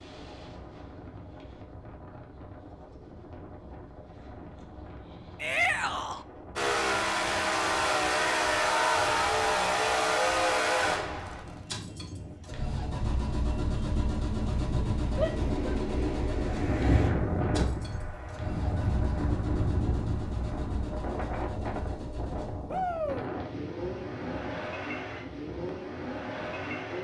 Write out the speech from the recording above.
(no speech)